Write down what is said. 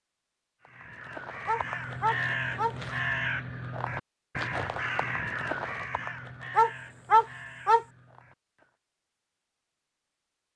(no speech)